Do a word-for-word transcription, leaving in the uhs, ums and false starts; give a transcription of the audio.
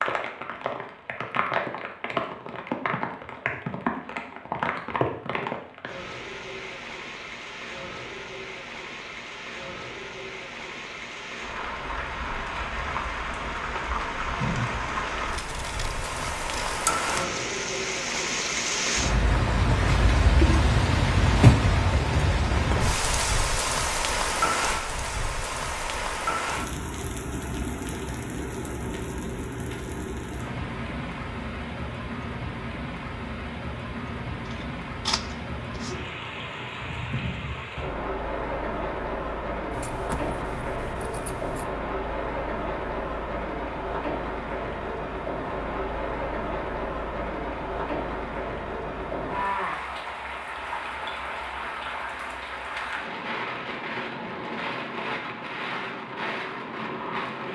(no speech)